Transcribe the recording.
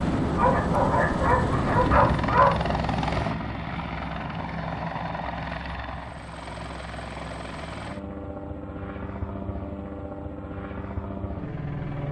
(no speech)